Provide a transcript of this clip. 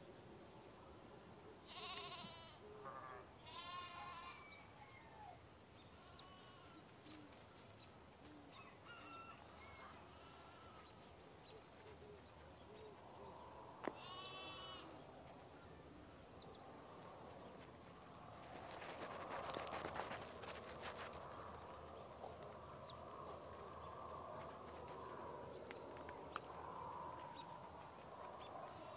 (no speech)